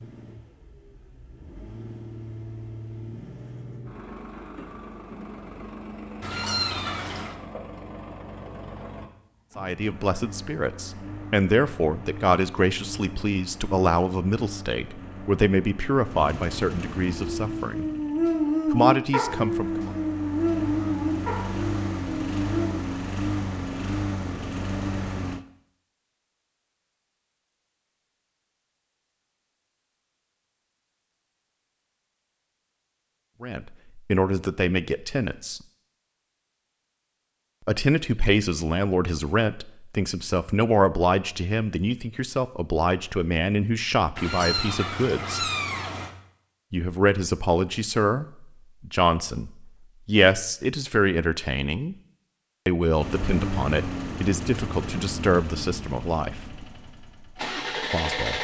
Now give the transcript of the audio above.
Society of Blessed Spirits, and therefore that God is graciously pleased to allow of a middle state, where they may be purified by certain degrees of suffering. Commodities come from commodities. Rent, in order that they may get tenants. A tenant who pays his landlord his rent thinks himself no more obliged to him than you think yourself obliged to a man in whose shop you buy a piece of goods. You have read his apology, sir? Johnson. Yes, it is very entertaining. I will, depend upon it, it is difficult to disturb the system of life. Boswell.